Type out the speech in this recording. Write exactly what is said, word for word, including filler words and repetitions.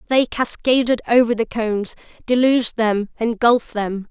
They cascaded over the cones, deluged them, engulfed them.